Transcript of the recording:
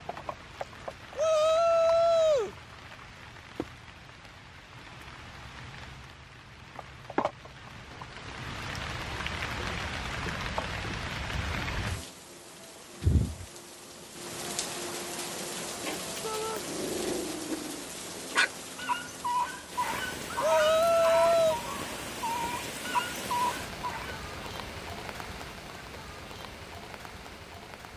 (no speech)